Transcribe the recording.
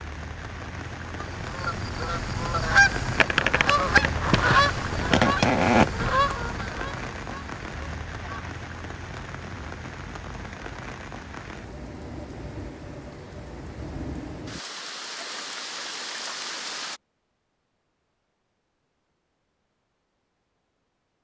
(no speech)